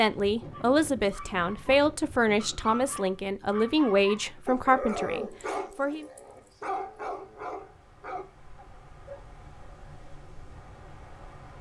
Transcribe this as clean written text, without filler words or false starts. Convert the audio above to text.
Bentley, Elizabethtown failed to furnish Thomas Lincoln a living wage from carpentering, for he